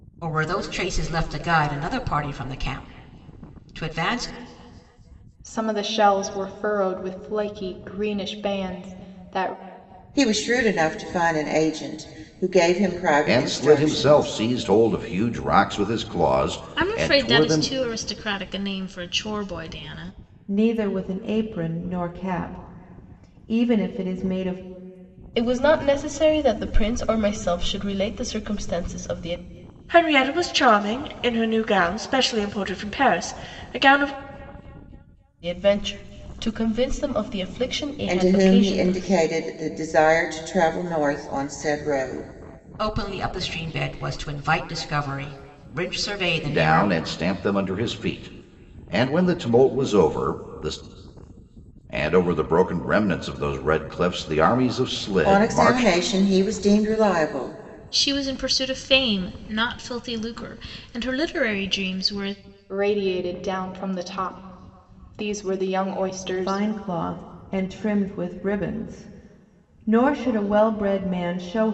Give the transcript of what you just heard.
or were those traces left to guide another party from the camp? To advance? Some of the shells were furrowed with flaky, greenish bands that... He was shrewd enough to find an agent who gave him private instructions. And Split himself seized hold of huge rocks with his claws. I'm afraid that is too aristocratic a name for a chore boy, Diana. Neither with an apron nor cap, even if it is made of... It was not necessary that the prince or myself should relate the circumstances of the... Henrietta was charming in her new gown, specially imported from Paris, a gown of... the adventure, to convince them of the affliction it had occasioned. And to whom he indicated the desire to travel north on said road. Openly up the stream bed was to invite discovery. Bridge surveyed them down and stamped them under his feet. And when the tumult was over, and over the broken remnants of those red cliffs, the armies of Slid on examination, he was deemed reliable. She was in pursuit of fame, not filthy lucre, and her literary dreams were radiated down from the top. These were the young oysters, fine cloth and trimmed with ribbons. Nor should a well-bred man show